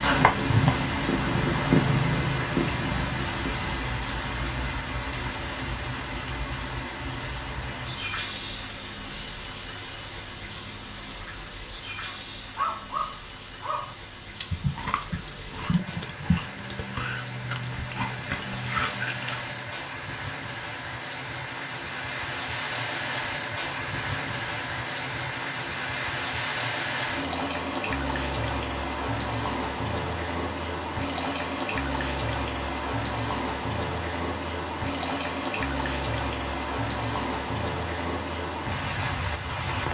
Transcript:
(no speech)